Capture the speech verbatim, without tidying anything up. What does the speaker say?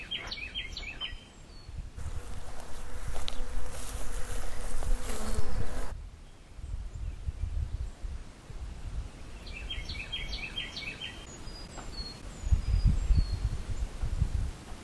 (no speech)